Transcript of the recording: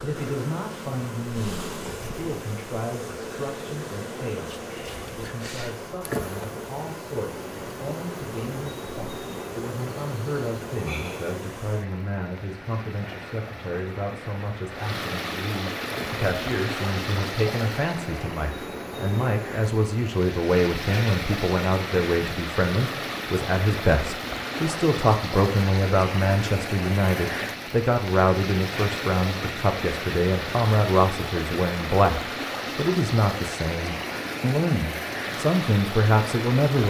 If he does not find the means, he will contrive destruction and chaos. He will contrive suffering of all sorts, only to gain his point. It was an unheard of thing, he said, depriving a man of his confidential secretary without so much as asking to leave. The cashier seemed to have taken a fancy to Mike, and Mike, as was usually the way with him when people went out of their way to be friendly, was at his best. He still talked brokenly about Manchester United. They got routed in the first round of the Cup yesterday, and Comrade Rossiter's wearing black. But it is not the same. Learn. Some things perhaps it will never